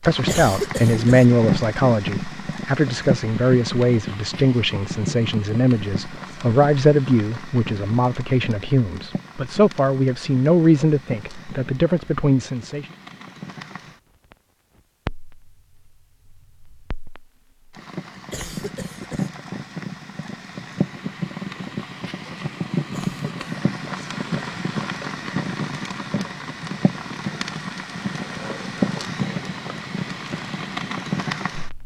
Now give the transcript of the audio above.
Professor Stout, in his Manual of Psychology, after discussing various ways of distinguishing sensations and images, arrives at a view which is a modification of Hume's. But so far we have seen no reason to think that the difference between sensation